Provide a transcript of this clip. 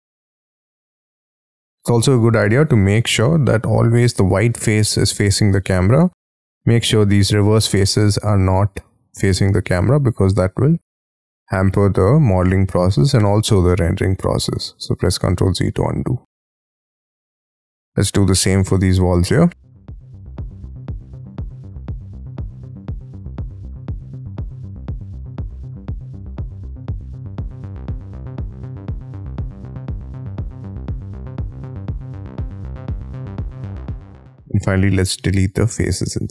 It's also a good idea to make sure that always the white face is facing the camera. Make sure these reverse faces are not facing the camera because that will hamper the modeling process and also the rendering process. So press Ctrl Z to undo. Let's do the same for these walls here. And finally, let's delete the faces.